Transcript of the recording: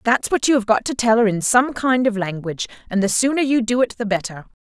That's what you have got to tell her in some kind of language, and the sooner you do it the better.